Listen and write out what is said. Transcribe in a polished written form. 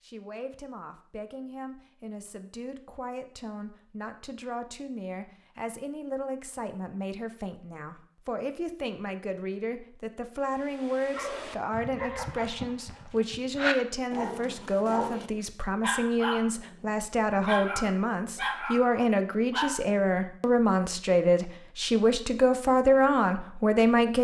She waved him off, begging him in a subdued, quiet tone not to draw too near, as any little excitement made her faint now. For if you think, my good reader, that the flattering words, the ardent expressions, which usually attend the first go-off of these promising unions last out a whole 10 months, you are in egregious error. Remonstrated. She wished to go farther on, where they might get